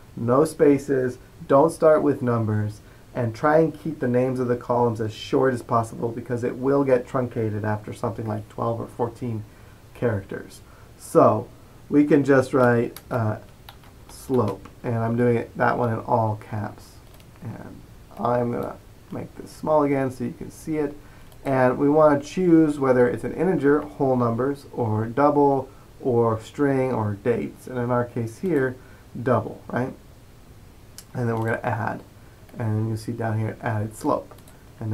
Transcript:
no spaces, don't start with numbers, and try and keep the names of the columns as short as possible because it will get truncated after something like 12 or 14 characters. So we can just write slope, and I'm doing that one in all caps. And I'm going to make this small again so you can see it. And we want to choose whether it's an integer, whole numbers, or double, or string, or dates. And in our case here, double, right? And then we're going to add. And you see down here, added slope.